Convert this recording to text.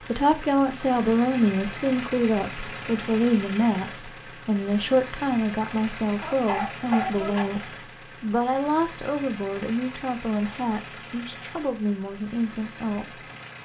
The top gallant sail below me was soon clewed up, which relieved the mast, and in a short time I got my sail furled, and went below. But I lost overboard a new tarpaulin hat, which troubled me more than anything else.